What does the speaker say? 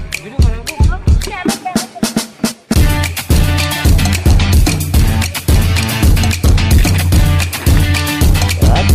(no speech)